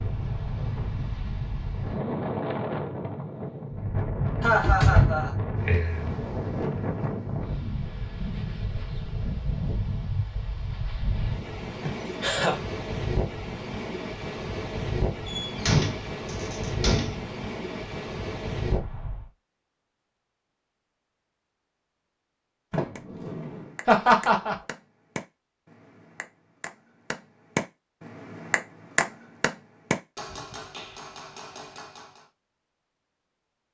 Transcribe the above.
Ha ha ha ha.